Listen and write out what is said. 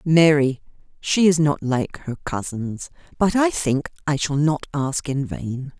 Mary, she is not like her cousins, but I think I shall not ask in vain.